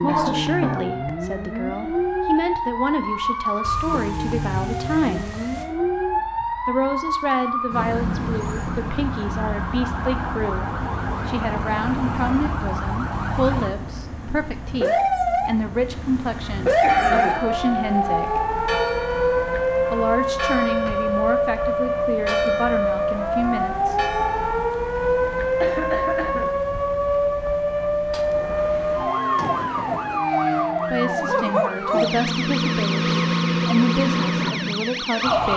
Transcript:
"Most assuredly," said the girl. "He meant that one of you should tell a story to beguile the time." "The rose is red, the violet's blue, The pinkies are a beastly crew." She had a round and prominent bosom, full lips, perfect teeth, and the rich complexion of a Cochin hensick. A large churning may be more effectively cleared of the buttermilk in a few minutes. By assisting her to the best of his ability in the business of the little pottage